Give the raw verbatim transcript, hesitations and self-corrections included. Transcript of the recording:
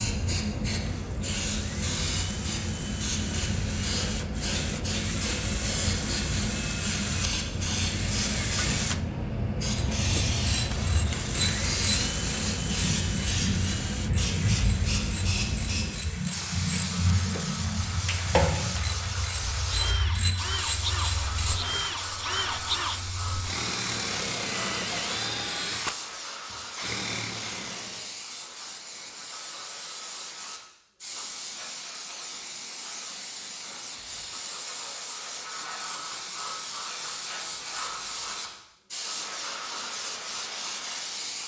(no speech)